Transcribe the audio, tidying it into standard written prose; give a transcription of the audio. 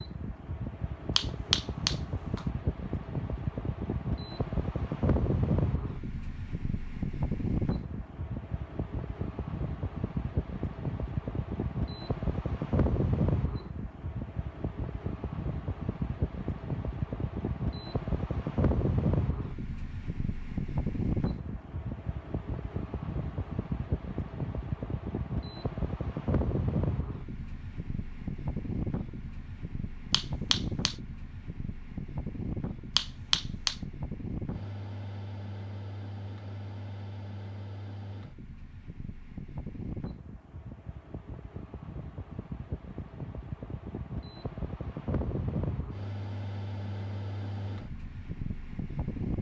(no speech)